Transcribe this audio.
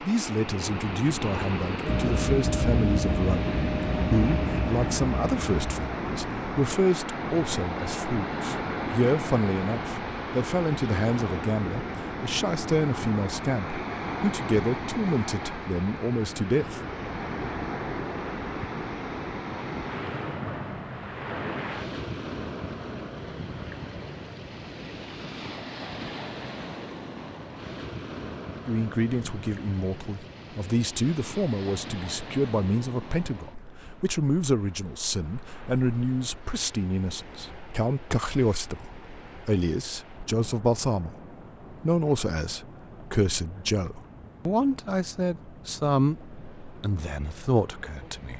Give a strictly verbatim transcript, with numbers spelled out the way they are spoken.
These letters introduced our humbug into the first families of Rome, who, like some other first families, were first also as fools. Here, funnily enough, they fell into the hands of a gambler, a shyster and a female scamp, who together tormented them almost to death. The ingredients would give immortal. Of these two, the former was to be secured by means of a pentagon, which removes original sin and renews pristine innocence. Count Cagliostro, alias Joseph Balsamo, known also as Cursed Joe. Want, I said, some, and then a thought occurred to me.